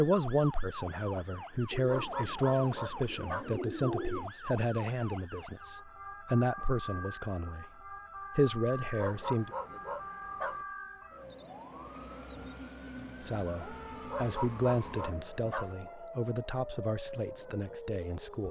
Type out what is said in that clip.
There was one person, however, who cherished a strong suspicion that the centipedes had had a hand in the business, and that person was Conway. His red hair seemed sallow as we glanced at him stealthily over the tops of our slates the next day in school.